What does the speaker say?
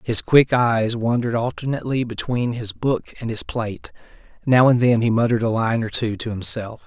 His quick eyes wandered alternately between his book and his plate. Now and then he muttered a line or two to himself.